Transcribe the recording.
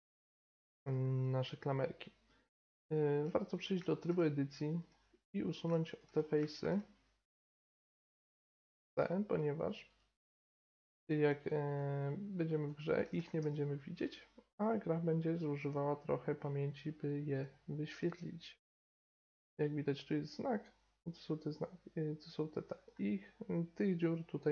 nasze klamerki. Warto przejść do trybu edycji i usunąć te face'y, ponieważ jak będziemy w grze, ich nie będziemy widzieć, a gra będzie zużywała trochę pamięci, by je wyświetlić. Jak widać, tu jest znak, to są te znaki, to są te. I tych dziur tutaj